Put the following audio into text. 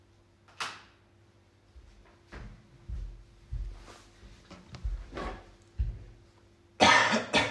(no speech)